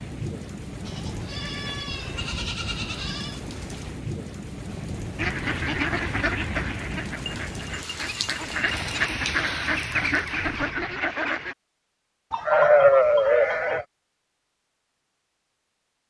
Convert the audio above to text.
(no speech)